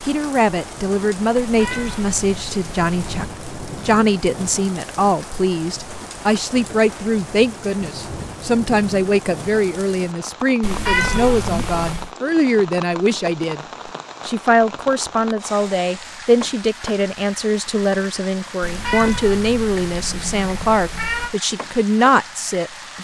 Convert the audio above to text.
Peter Rabbit delivered Mother Nature's message to Johnny Chuck. Johnny didn't seem at all pleased. "I sleep right through, thank goodness. Sometimes I wake up very early in the spring before the snow is all gone, earlier than I wish I did." She filed correspondence all day, then she dictated answers to letters of inquiry, warmed to the neighborliness of Sam Clark, but she could not sit